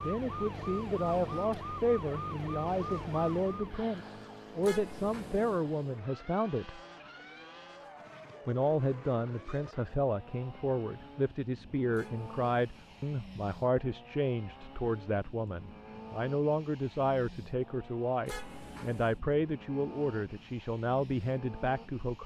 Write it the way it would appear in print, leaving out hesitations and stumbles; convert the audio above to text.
Then it would seem that I have lost favor in the eyes of my lord the prince, or that some fairer woman has found it." When all had done, the Prince Hafela came forward, lifted his spear, and cried, "My heart has changed towards that woman. I no longer desire to take her to wife, and I pray that you will order that she shall now be handed back to Hokar.